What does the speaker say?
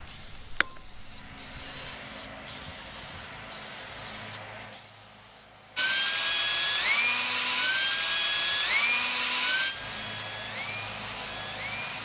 (no speech)